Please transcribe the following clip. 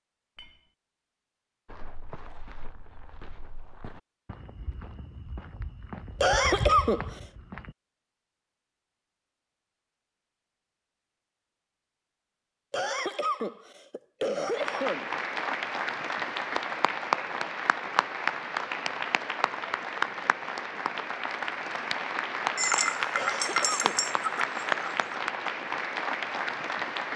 (no speech)